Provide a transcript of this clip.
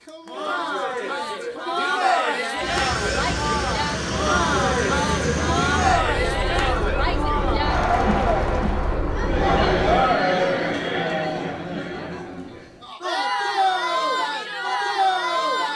Come on. Do